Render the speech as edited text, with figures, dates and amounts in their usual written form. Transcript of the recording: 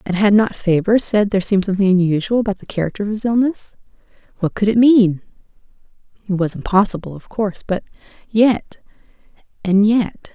And had not Faber said there seemed something unusual about the character of his illness? What could it mean? It was impossible, of course, but yet, and yet,